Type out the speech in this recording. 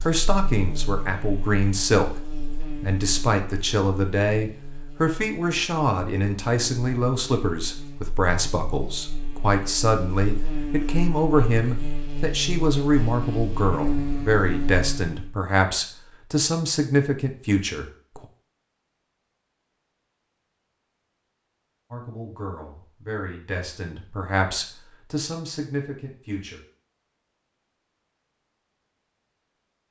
Her stockings were apple green silk, and despite the chill of the day, her feet were shod in enticingly low slippers with brass buckles. Quite suddenly it came over him that she was a remarkable girl, very destined, perhaps, to some significant future. Remarkable girl, very destined, perhaps, to some significant future.